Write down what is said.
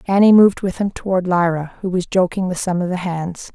Annie moved with him toward Lyra, who was joking with some of the hands.